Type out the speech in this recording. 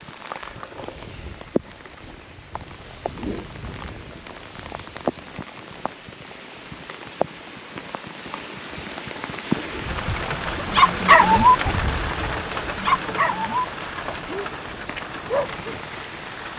(no speech)